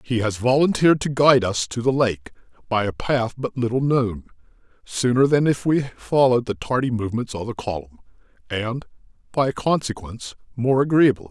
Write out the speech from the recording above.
He has volunteered to guide us to the lake by a path but little known, sooner than if we followed the tardy movements of the column, and, by consequence, more agreeably.